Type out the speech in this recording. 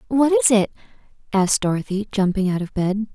"What is it?" asked Dorothy, jumping out of bed.